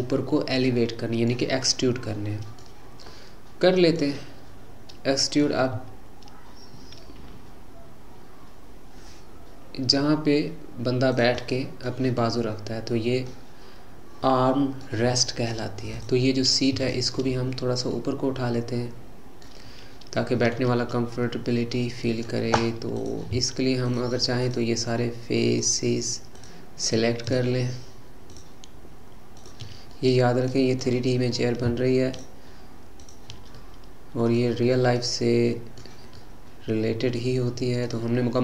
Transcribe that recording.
ऊपर को एलिवेट करनी यानी कि एक्सट्रूड करने हैं। कर लेते हैं एक्सट्रूड। आप जहाँ पे बंदा बैठ के अपने बाजू रखता है तो ये आर्म रेस्ट कहलाती है। तो ये जो सीट है इसको भी हम थोड़ा सा ऊपर को उठा लेते हैं ताकि बैठने वाला कंफर्टेबिलिटी फील करे। तो इसके लिए हम अगर चाहें तो ये सारे फेसेस सिलेक्ट कर लें। ये याद रखें ये 3D में चेयर बन रही है और ये रियल लाइफ से रिलेटेड ही होती है। तो हमने मुकम्मल